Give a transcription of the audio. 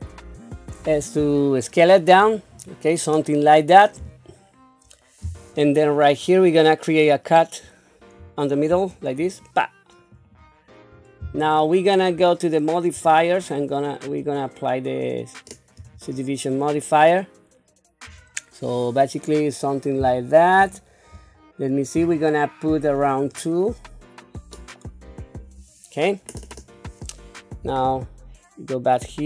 is to scale it down, okay, something like that. And then right here we're gonna create a cut on the middle like this. Bah. Now we're gonna go to the modifiers and we're gonna apply the subdivision modifier. So basically something like that. Let me see, we're gonna put around 2. Okay. Now go back here.